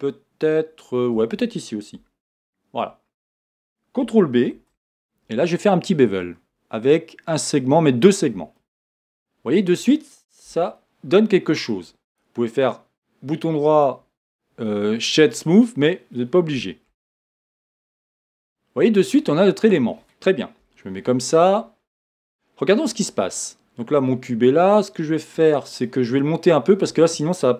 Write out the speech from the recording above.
peut-être... ouais, peut-être ici aussi. Voilà. CTRL B. Et là, je vais faire un petit bevel. Avec un segment, mais 2 segments. Vous voyez, de suite, ça donne quelque chose. Vous pouvez faire bouton droit, Shade Smooth, mais vous n'êtes pas obligé. Vous voyez, de suite, on a notre élément. Très bien. Je me mets comme ça. Regardons ce qui se passe. Donc là, mon cube est là. Ce que je vais faire, c'est que je vais le monter un peu, parce que là, sinon, ça